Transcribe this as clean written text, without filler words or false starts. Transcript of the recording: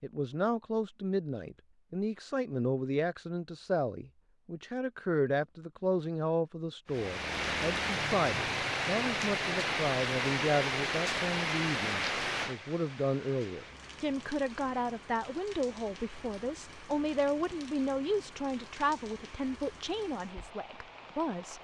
It was now close to midnight, and the excitement over the accident to Sally, which had occurred after the closing hour for the store, had subsided, not as much of a crowd having gathered at that time of the evening as would have done earlier. Jim could have got out of that window hole before this, only there wouldn't be no use trying to travel with a 10-foot chain on his leg. Buzz,